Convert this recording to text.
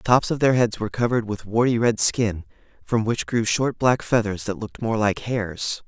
Tops of their heads were covered with warty red skin, from which grew short black feathers that looked more like hairs.